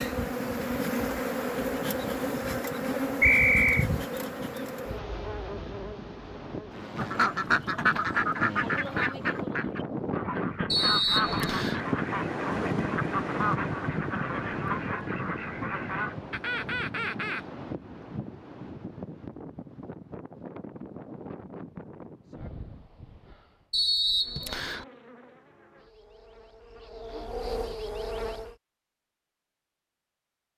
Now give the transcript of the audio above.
(no speech)